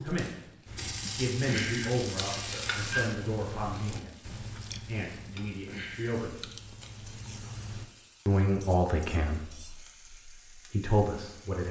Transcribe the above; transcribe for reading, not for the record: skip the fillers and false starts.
Come in. He admitted the older officer and slammed the door upon the unit, and immediately reopened. Doing all they can. He told us what had